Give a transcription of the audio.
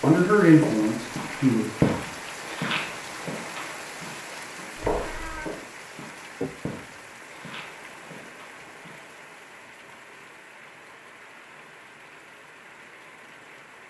Under her influence, he would